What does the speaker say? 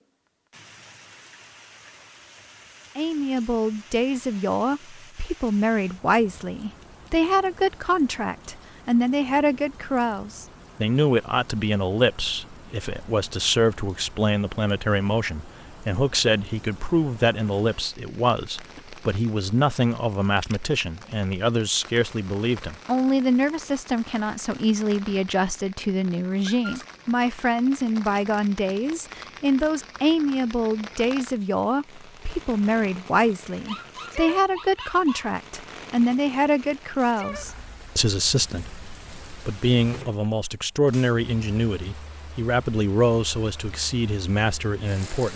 Amiable days of yore, people married wisely. They had a good contract, and then they had a good carouse. They knew it ought to be an ellipse if it was to serve to explain the planetary motion, and Hooke said he could prove that an ellipse it was, but he was nothing of a mathematician, and the others scarcely believed him. Only the nervous system cannot so easily be adjusted to the new regime. My friends in bygone days, in those amiable days of yore, people married wisely. They had a good contract, and then they had a good carouse. It's his assistant, but being of a most extraordinary ingenuity, he rapidly rose so as to exceed his master in importance.